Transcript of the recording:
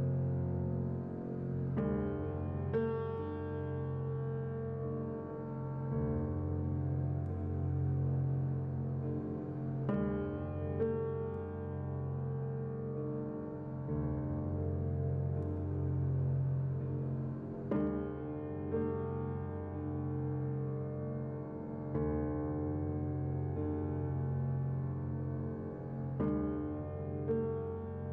(no speech)